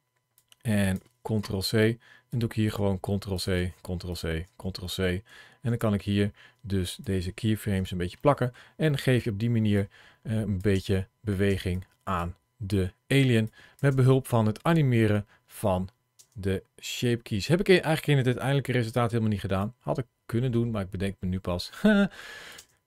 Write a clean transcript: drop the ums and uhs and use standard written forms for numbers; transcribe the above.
En Ctrl-C. En doe ik hier gewoon Ctrl-C, Ctrl-C, Ctrl-C. En dan kan ik hier dus deze keyframes een beetje plakken. En geef je op die manier een beetje beweging aan de alien. Met behulp van het animeren van de shape keys. Heb ik eigenlijk in het uiteindelijke resultaat helemaal niet gedaan. Had ik kunnen doen, maar ik bedenk me nu pas.